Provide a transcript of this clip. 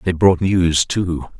It brought news too.